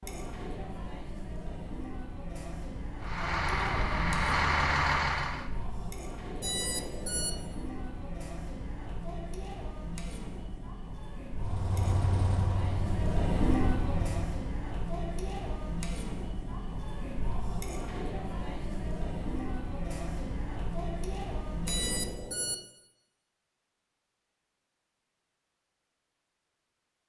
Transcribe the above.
(no speech)